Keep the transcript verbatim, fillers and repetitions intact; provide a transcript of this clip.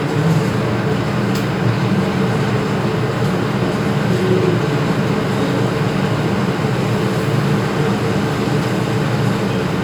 (no speech)